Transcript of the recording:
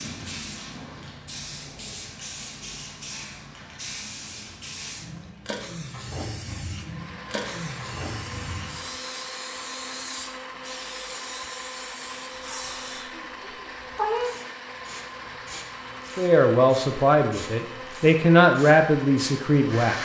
They are well supplied with it. They cannot rapidly secrete wax.